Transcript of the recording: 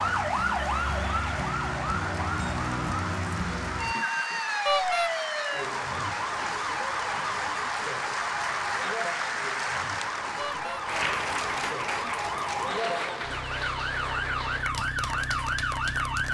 (no speech)